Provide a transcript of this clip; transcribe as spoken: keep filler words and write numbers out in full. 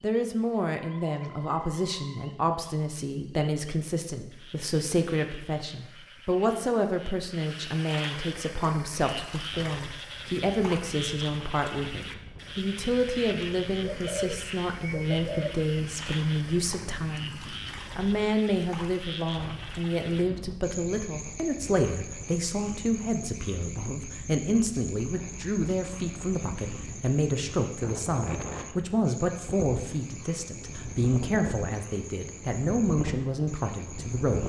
There is more in them of opposition and obstinacy than is consistent with so sacred a profession. But whatsoever personage a man takes upon himself to perform, he ever mixes his own part with it. The utility of living consists not in the length of days, but in the use of time. A man may have lived long, and yet lived but a little. Minutes later, they saw two heads appear above, and instantly withdrew their feet from the bucket, and made a stroke to the side, which was but four feet distant, being careful as they did that no motion was imparted to the rope.